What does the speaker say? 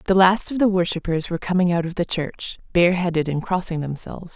The last of the worshippers were coming out of the church, bareheaded and crossing themselves.